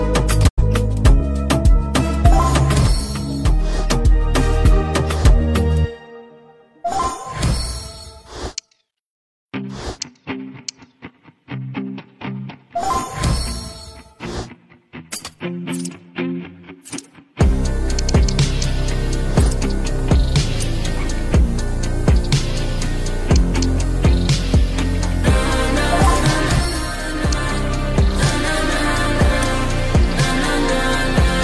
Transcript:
(no speech)